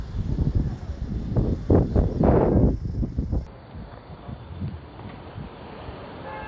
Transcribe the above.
(no speech)